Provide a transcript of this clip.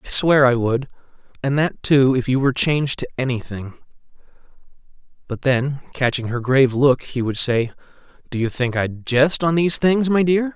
I swear I would. And that too if you were changed to anything. But then, catching her grave look, he would say, "Do you think I'd jest on these things, my dear?"